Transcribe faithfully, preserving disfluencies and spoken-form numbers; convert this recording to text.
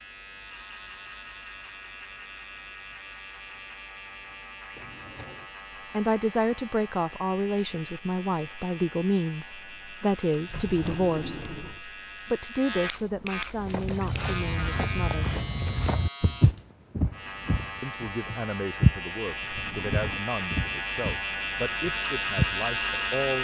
And I desire to break off all relations with my wife by legal means, that is, to be divorced. But to do this so that my son may not remain with his mother. Will give animation to the work if it has none in itself, but if it has life at all,